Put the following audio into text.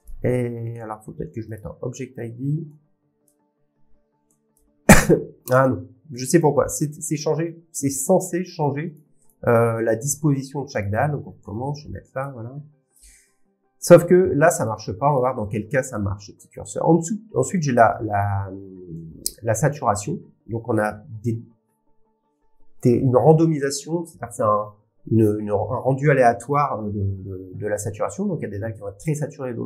Et alors, faut peut-être que je mette en Object ID. Ah non, je sais pourquoi. C'est censé changer la disposition de chaque dalle. Donc on commence, je vais mettre là, voilà. Sauf que là, ça marche pas. On va voir dans quel cas ça marche, ce petit curseur. En dessous, ensuite, j'ai la saturation. Donc on a une randomisation, c'est-à-dire c'est un rendu aléatoire de la saturation. Donc il y a des dalles qui vont être très saturées, d'autres